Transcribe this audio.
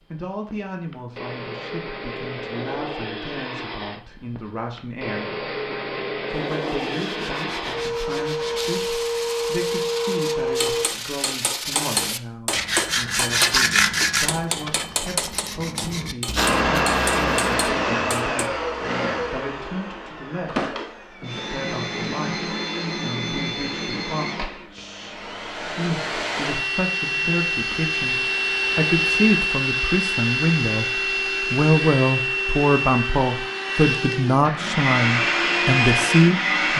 And all the animals on the ship began to laugh and dance about in the rushing air. So when they looked back at the tiny ship, they could see that it was going smaller now instead of bigger. The sky was kept so easy, but it turned to the left instead of the right, and we reached the farm. It was such a dirty kitchen. I could see it from the prison window. Well, poor Bampo, so it could not shine, and the sea